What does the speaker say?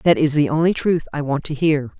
That is the only truth I want to hear.